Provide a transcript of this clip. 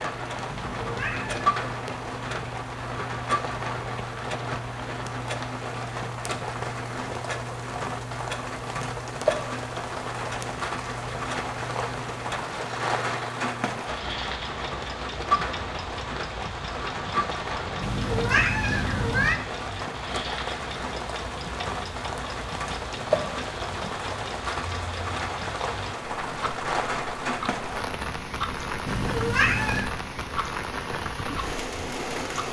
(no speech)